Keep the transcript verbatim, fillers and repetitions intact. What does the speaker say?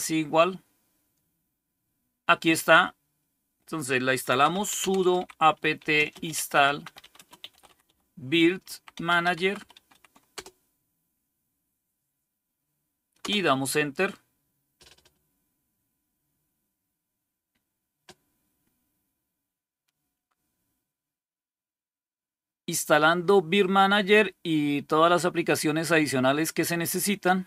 igual. Aquí está. Entonces la instalamos. Sudo apt install build manager. Y damos enter. Instalando Build Manager y todas las aplicaciones adicionales que se necesitan.